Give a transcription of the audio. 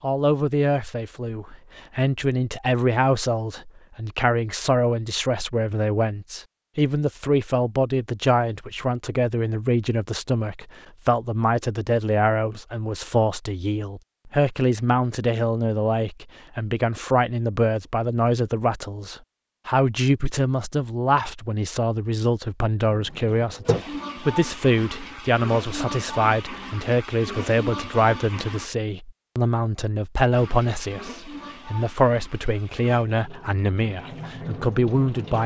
All over the earth they flew, entering into every household, and carrying sorrow and distress wherever they went. Even the threefold body of the giant, which ran together in the region of the stomach, felt the might of the deadly arrows, and was forced to yield. Hercules mounted a hill near the lake, and began frightening the birds by the noise of the rattles. How Jupiter must have laughed when he saw the result of Pandora's curiosity. With this food, the animals were satisfied, and Hercules was able to drive them to the sea, on the mountain of Peloponnesus, in the forest between Cleona and Nemea, and could be wounded by